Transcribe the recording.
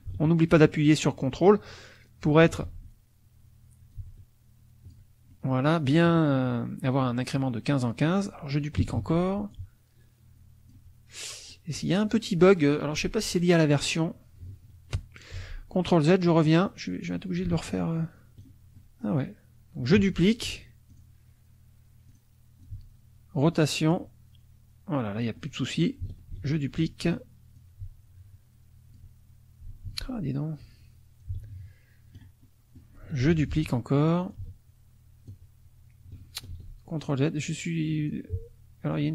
On n'oublie pas d'appuyer sur CTRL pour être voilà, bien avoir un incrément de 15 en 15. Alors je duplique encore. Et s'il y a un petit bug, alors je sais pas si c'est lié à la version. CTRL Z, je reviens. Je vais être obligé de le refaire. Ah ouais. Donc je duplique. Rotation. Voilà, là il n'y a plus de soucis. Je duplique. Ah, dis donc. Je duplique encore. CTRL Z, je suis... Alors il y a une